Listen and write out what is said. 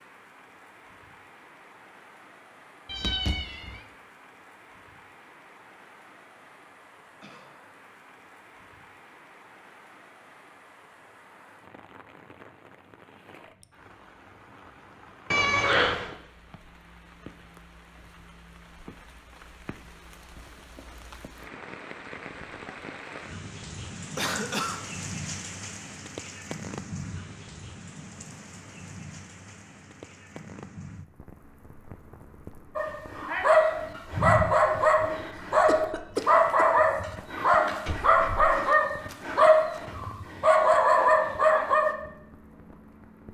(no speech)